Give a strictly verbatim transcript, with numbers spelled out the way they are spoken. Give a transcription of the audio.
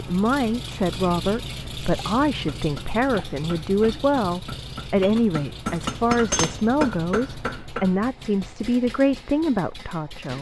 "Might," said Robert, "but I should think paraffin would do as well. At any rate, as far as the smell goes, and that seems to be the great thing about tacho."